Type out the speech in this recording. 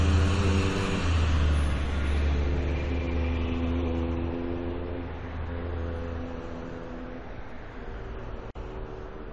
(no speech)